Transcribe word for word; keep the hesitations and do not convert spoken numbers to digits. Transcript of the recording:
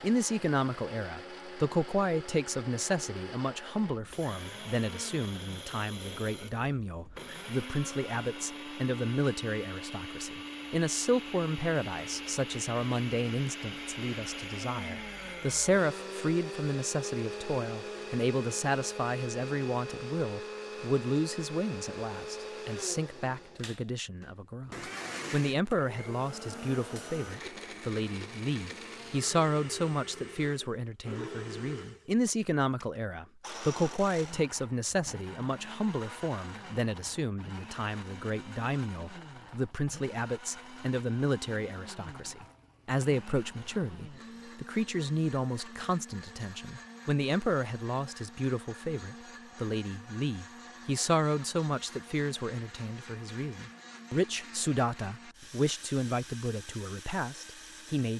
In this economical era, the Kokwai takes of necessity a much humbler form than it assumed in the time of the great daimyo, of the princely abbots, and of the military aristocracy. In a silkworm paradise, such as our mundane instincts lead us to desire, the seraph, freed from the necessity of toil, and able to satisfy his every want at will, would lose his wings at last, and sink back to the condition of a grub. When the emperor had lost his beautiful favorite, the Lady Li, he sorrowed so much that fears were entertained for his reason. In this economical era, the Kokwai takes of necessity a much humbler form than it assumed in the time of the great daimyo, of the princely abbots, and of the military aristocracy. As they approach maturity, the creatures need almost constant attention. When the emperor had lost his beautiful favorite, the Lady Li, he sorrowed so much that fears were entertained for his reason. Rich Sudatta wished to invite the Buddha to a repast. He made